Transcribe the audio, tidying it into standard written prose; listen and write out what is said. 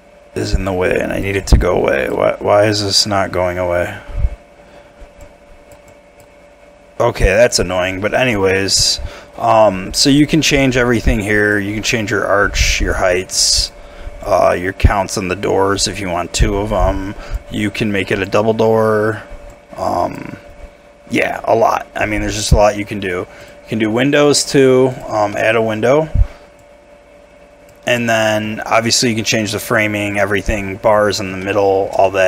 is in the way and I need it to go away. Why is this not going away? Okay, that's annoying, but anyways, so you can change everything here. You can change your arch, your heights, your counts on the doors if you want 2 of them. You can make it a double door. Yeah, a lot. I mean, there's just a lot you can do. You can do windows too, add a window. And then obviously you can change the framing, everything, bars in the middle, all that.